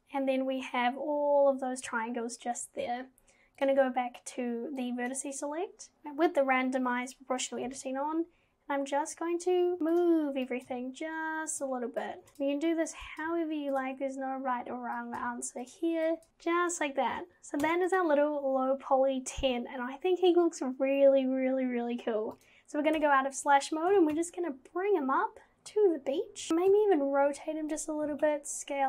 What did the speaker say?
And then we have all of those triangles just there. Going to go back to the vertices select with the randomized proportional editing on. I'm just going to move everything just a little bit. You can do this however you like. There's no right or wrong answer here. Just like that. So that is our little low poly 10, and I think he looks really, really, really cool. So we're going to go out of slash mode and we're just going to bring him up to the beach. Maybe even rotate him just a little bit, scale